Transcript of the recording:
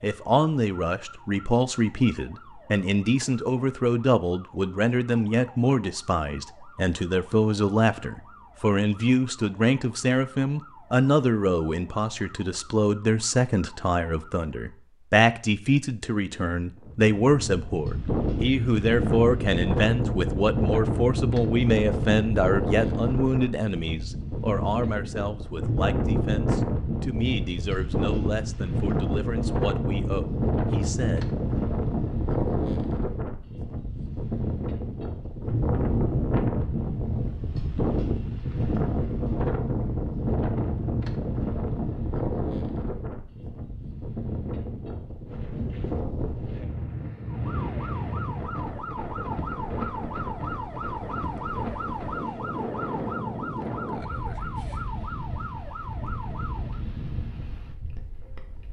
If on they rushed, repulse repeated, an indecent overthrow doubled would render them yet more despised, and to their foes a laughter. For in view stood ranked of seraphim, another row in posture to displode their second tire of thunder. Back defeated to return, they worse abhorred. He who therefore can invent with what more forcible we may offend our yet unwounded enemies, or arm ourselves with like defense, to me deserves no less than for deliverance what we owe, he said.